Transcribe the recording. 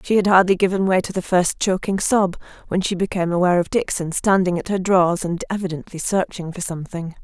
She had hardly given way to the first choking sob when she became aware of Dixon standing at her drawers and evidently searching for something.